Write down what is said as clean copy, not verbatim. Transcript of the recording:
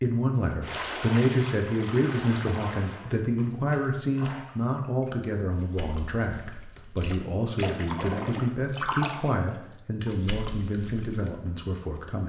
In one letter, the Major said he agreed with Mr. Hawkins that the Inquirer seemed not altogether on the wrong track, but he also agreed that it would be best to keep quiet until more convincing developments were forthcoming.